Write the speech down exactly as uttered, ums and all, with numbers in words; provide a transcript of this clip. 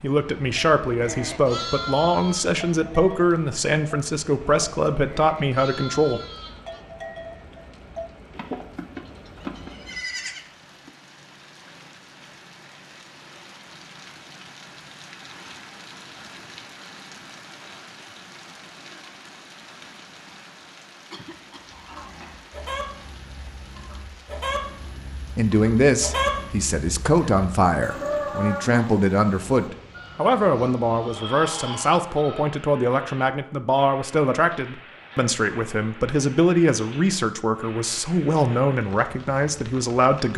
He looked at me sharply as he spoke, but long sessions at poker and the San Francisco Press Club had taught me how to control. In doing this, he set his coat on fire when he trampled it underfoot. However, when the bar was reversed and the South Pole pointed toward the electromagnet, the bar was still attracted. I demonstrate with him, but his ability as a research worker was so well known and recognized that he was allowed to go